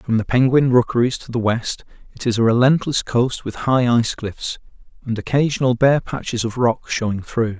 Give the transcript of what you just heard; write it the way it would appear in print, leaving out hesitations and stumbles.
From the Penguin Rookeries to the west, it is a relentless coast with high ice cliffs, and occasional bare patches of rock showing through.